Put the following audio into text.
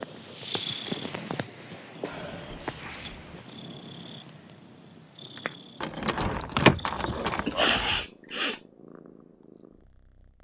(no speech)